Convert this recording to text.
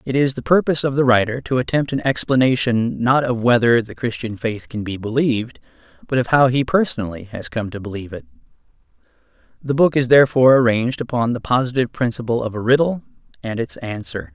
It is the purpose of the writer to attempt an explanation not of whether the Christian faith can be believed, but of how he personally has come to believe it. The book is therefore arranged upon the positive principle of a riddle and its answer.